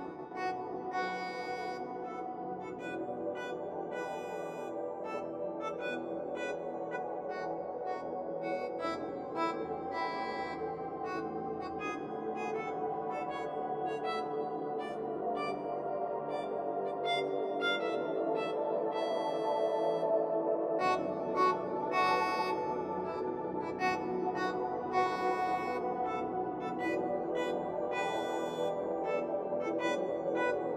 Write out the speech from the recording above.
(no speech)